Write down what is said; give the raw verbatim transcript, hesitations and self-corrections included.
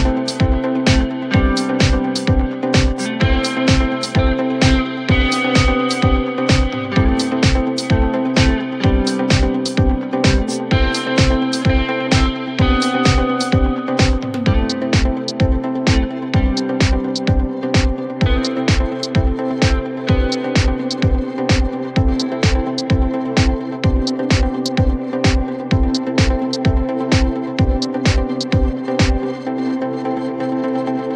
(no speech)